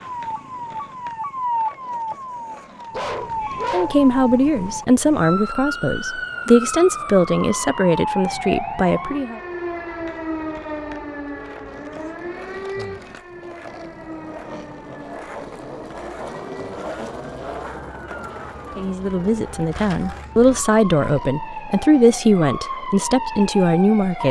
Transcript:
Then came halberdiers, and some armed with crossbows. The extensive building is separated from the street by a pretty high... His little visits in the town. A little side door opened, and through this he went, and stepped into our new market.